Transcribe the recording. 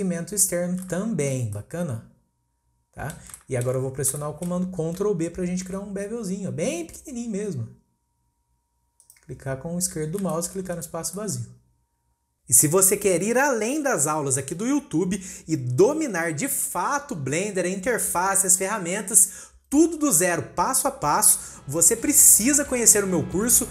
segmento externo também, bacana? Tá? E agora eu vou pressionar o comando Ctrl B para a gente criar um bevelzinho, bem pequenininho mesmo. Clicar com o esquerdo do mouse e clicar no espaço vazio. E se você quer ir além das aulas aqui do YouTube e dominar de fato o Blender, a interface, as ferramentas, tudo do zero, passo a passo, você precisa conhecer o meu curso